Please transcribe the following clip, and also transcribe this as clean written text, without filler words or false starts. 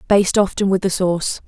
based often with the source.